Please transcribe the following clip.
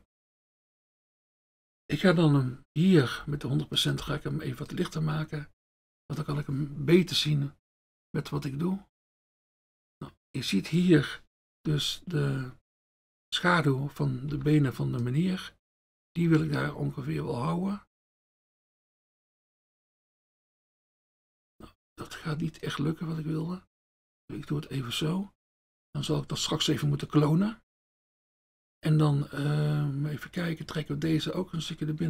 Ik ga dan hem hier met de 100% ga ik hem even wat lichter maken. Want dan kan ik hem beter zien met wat ik doe. Nou, je ziet hier dus de schaduw van de benen van de meneer. Die wil ik daar ongeveer wel houden. Nou, dat gaat niet echt lukken wat ik wilde. Ik doe het even zo. Dan zal ik dat straks even moeten klonen. En dan even kijken, trekken we deze ook een stukje er binnen.